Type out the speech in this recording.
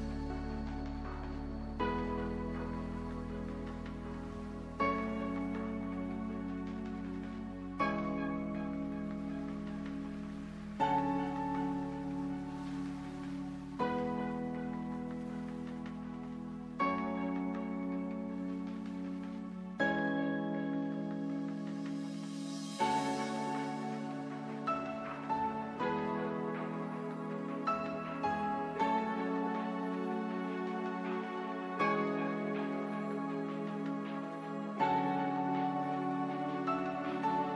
(no speech)